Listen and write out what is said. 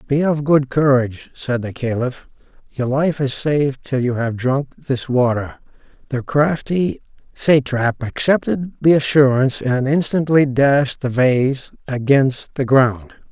"Be of good courage," said the Caliph. "Your life is safe till you have drunk this water." The crafty satrap accepted the assurance and instantly dashed the vase against the ground.